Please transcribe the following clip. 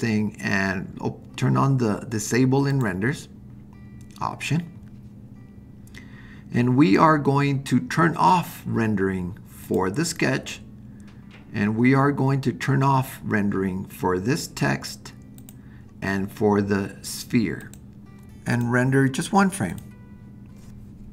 thing and turn on the disable in renders option. And we are going to turn off rendering for the sketch, and we are going to turn off rendering for this text and for the sphere, and render just one frame.